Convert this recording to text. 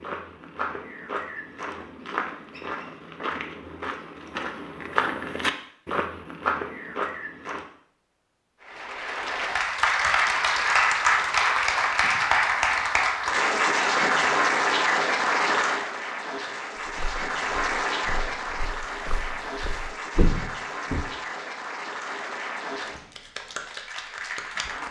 (no speech)